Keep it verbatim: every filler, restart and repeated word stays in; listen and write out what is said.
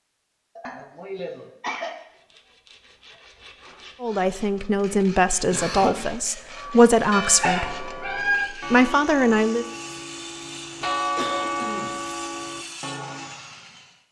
I think knows him best as Adolphus, was at Oxford. My father and I lived